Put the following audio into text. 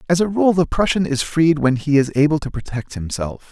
As a rule, the Prussian is freed when he is able to protect himself.